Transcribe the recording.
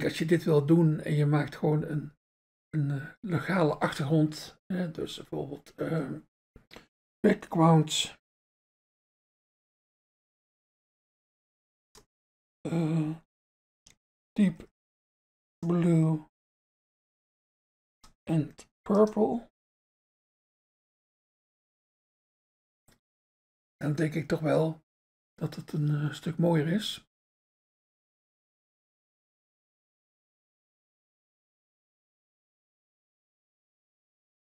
als je dit wil doen en je maakt gewoon een legale achtergrond, dus bijvoorbeeld background deep blue and purple. Dan denk ik toch wel dat het een stuk mooier is.